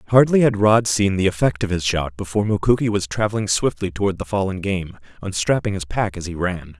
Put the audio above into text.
Hardly had Rod seen the effect of his shot before Mokuki was traveling swiftly toward the fallen game, unstrapping his pack as he ran.